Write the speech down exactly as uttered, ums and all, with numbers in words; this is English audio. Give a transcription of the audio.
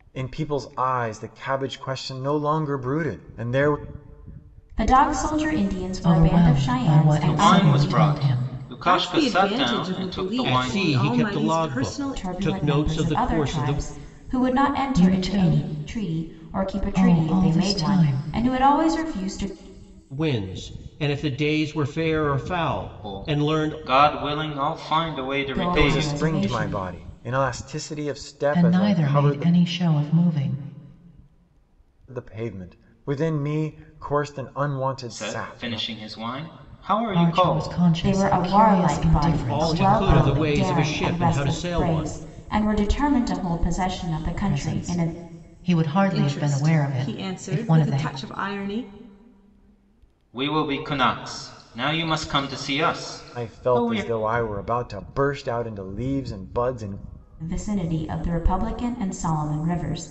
In people's eyes, the cabbage question no longer brooded, and there... The Dog Soldier Indians were a band of Cheyennes, and wine was brought him. Lukashka sat down and took the wine. At sea, he kept a logbook, took notes of the course of the... who would not enter into any treaty or keep a treaty oh, if they made time. one, and who had always refused to... Winds, and if the days were fair or foul, and learned... God willing, I'll find a way to repay you. There was a spring to my body, an elasticity of step and as neither I covered made the... any show of moving. The pavement. Within me coursed an unwanted Seth, sap. Finishing his wine. How are you called? They were a warlike body, all included the ways of a ship and how to sail one, and were determined to hold possession of the country in a... He would hardly have been aware of it, he answered if one with of a the... touch of irony. We will be Kunaks. Now you must come to see us. I felt oh, as yeah. though I were about to burst out into leaves and buds in... vicinity of the Republican and Solomon rivers.